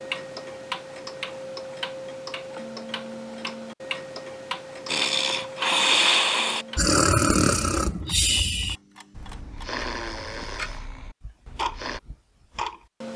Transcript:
(no speech)